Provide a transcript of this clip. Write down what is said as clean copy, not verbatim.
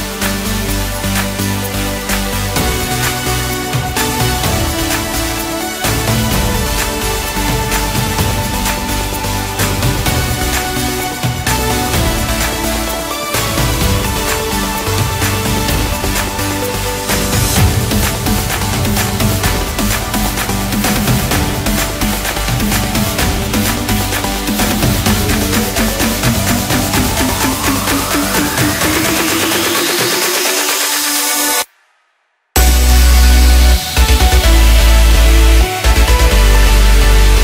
(no speech)